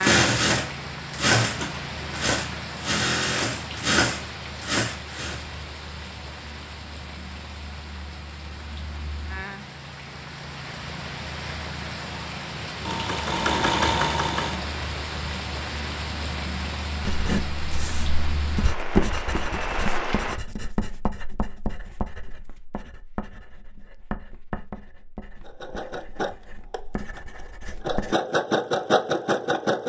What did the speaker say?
(no speech)